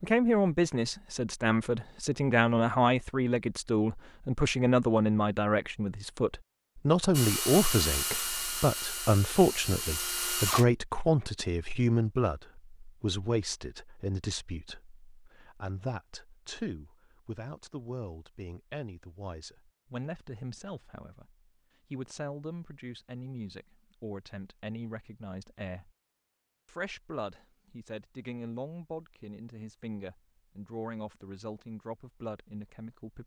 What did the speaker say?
"We came here on business," said Stamford, sitting down on a high three-legged stool and pushing another one in my direction with his foot. "Not only author's ink, but, unfortunately, a great quantity of human blood was wasted in the dispute, and that, too, without the world being any the wiser." When left to himself, however, he would seldom produce any music or attempt any recognised air. "Fresh blood," he said, digging a long bodkin into his finger and drawing off the resulting drop of blood in a chemical pipette.